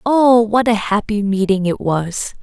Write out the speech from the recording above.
Oh, what a happy meeting it was.